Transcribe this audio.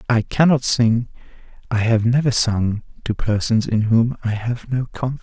I cannot sing. I have never sung to persons in whom I have no confidence.